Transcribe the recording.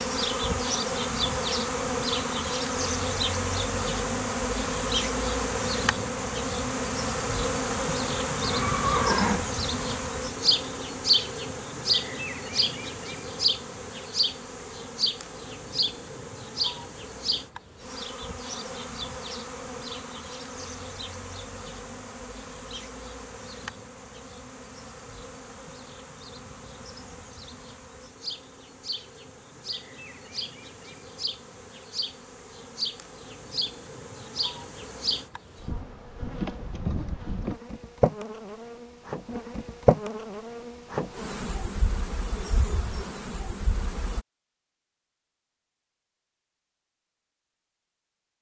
(no speech)